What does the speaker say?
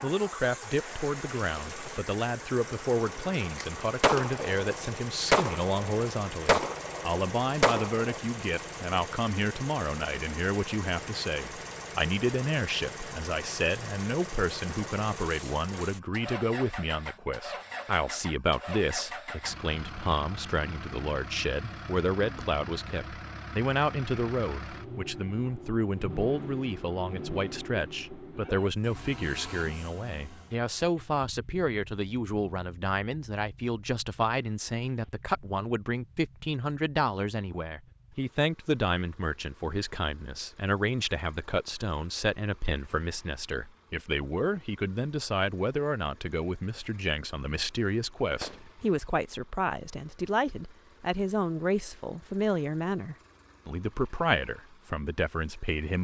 The little craft dipped toward the ground, but the lad threw up the forward planes and caught a current of air that sent him skimming along horizontally. "I'll abide by the verdict you give, and I'll come here tomorrow night and hear what you have to say. I needed an airship, as I said, and no person who could operate one would agree to go with me on the quest." "I'll see about this," exclaimed Tom, striding to the large shed, where the Red Cloud was kept. They went out into the road, which the moon threw into bold relief along its white stretch, but there was no figure scurrying away. "They are so far superior to the usual run of diamonds that I feel justified in saying that the cut one would bring $1,500 anywhere." He thanked the diamond merchant for his kindness, and arranged to have the cut stones set in a pin for Miss Nestor. If they were, he could then decide whether or not to go with Mr. Jenks on the mysterious quest. He was quite surprised and delighted at his own graceful, familiar manner. Only the proprietor, from the deference paid him